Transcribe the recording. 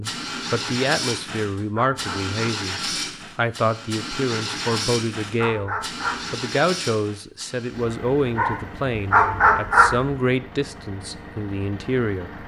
but the atmosphere remarkably hazy. I thought the appearance foreboded a gale, but the gauchos said it was owing to the plain at some great distance in the interior.